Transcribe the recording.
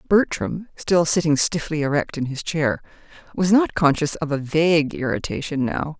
Bertram, still sitting stiffly erect in his chair, was not conscious of a vague irritation now,